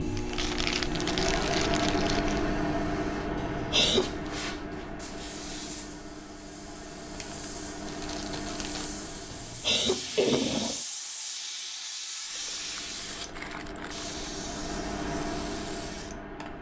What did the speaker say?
(no speech)